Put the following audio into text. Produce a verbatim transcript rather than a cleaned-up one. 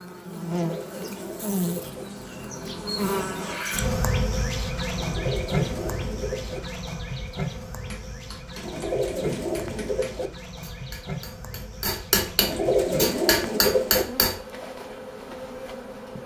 (no speech)